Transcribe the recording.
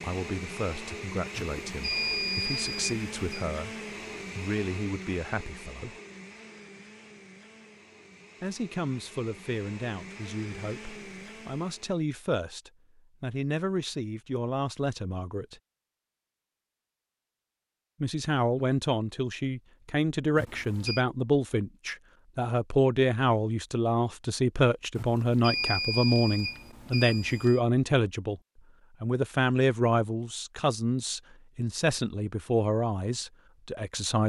I will be the first to congratulate him. If he succeeds with her, really he would be a happy fellow. As he comes full of fear and doubt, resumed Hope, I must tell you first that he never received your last letter, Margaret. Mrs. Howell went on till she came to directions about the bullfinch that her poor dear Howell used to laugh to see perched upon her nightcap of a morning, and then she grew unintelligible, and with a family of rivals, cousins, incessantly before her eyes, to exercise